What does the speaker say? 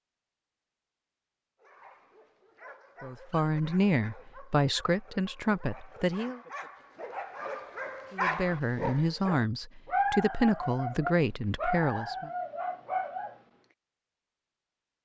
both far and near, by script and trumpet, that he would bear her in his arms to the pinnacle of the great and perilous.